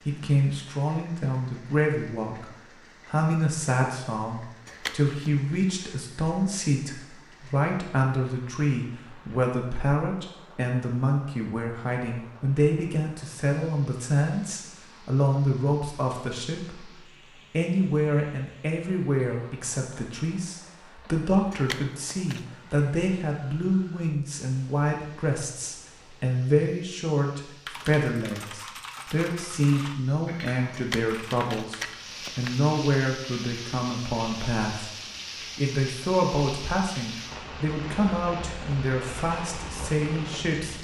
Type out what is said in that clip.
He came strolling down the gravel walk, humming a sad song, till he reached a stone seat right under the tree where the parrot and the monkey were hiding. When they began to settle on the sands along the ropes of the ship, anywhere and everywhere except the trees, the doctor could see that they had blue wings and white breasts and very short feather legs. There seemed no end to their troubles, and nowhere could they come upon paths. If they saw a boat passing, they would come out in their fast-sailing ships